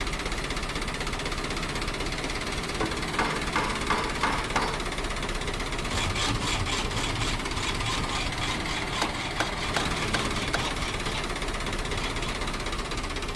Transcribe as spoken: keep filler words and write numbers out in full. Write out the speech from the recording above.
(no speech)